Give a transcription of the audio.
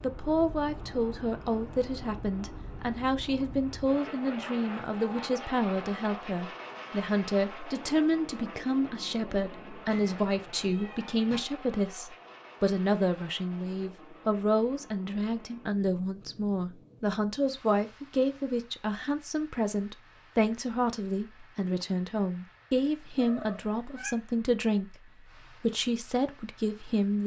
The poor wife told her all that had happened, and how she had been told in a dream of the witch's power to help her. The hunter determined to become a shepherd, and his wife too became a shepherdess. But another rushing wave arose and dragged him under once more. The hunter's wife gave the witch a handsome present, thanked her heartily, and returned home. Gave him a drop of something to drink, which she said would give him